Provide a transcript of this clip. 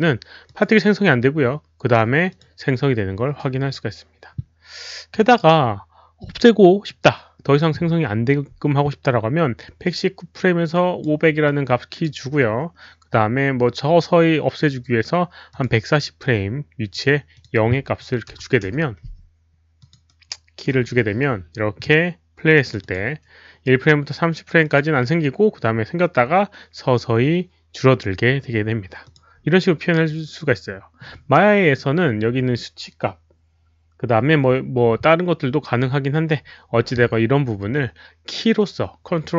는 파티가 생성이 안 되고요. 그 다음에 생성이 되는 걸 확인할 수가 있습니다. 게다가 없애고 싶다, 더 이상 생성이 안 되게끔 하고 싶다라고 하면 119프레임에서 500이라는 값 키 주고요. 그 다음에 뭐 서서히 없애주기 위해서 한 140프레임 위치에 0의 값을 이렇게 주게 되면, 키를 주게 되면 이렇게 플레이했을 때 1프레임부터 30프레임까지는 안 생기고 그 다음에 생겼다가 서서히 줄어들게 되게 됩니다. 이런 식으로 표현할 수가 있어요. 마야에서는 여기 있는 수치값, 그 다음에 뭐 다른 것들도 가능하긴 한데 어찌되건 이런 부분을 키로서 컨트롤